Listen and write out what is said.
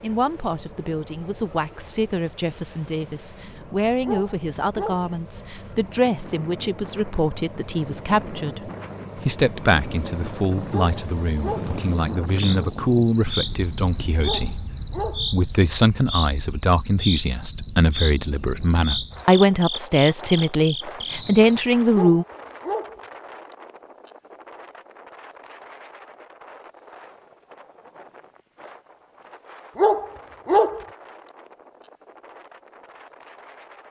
In one part of the building was a wax figure of Jefferson Davis, wearing over his other garments the dress in which it was reported that he was captured. He stepped back into the full light of the room, looking like the vision of a cool, reflective Don Quixote, with the sunken eyes of a dark enthusiast and a very deliberate manner. I went upstairs timidly, and entering the room,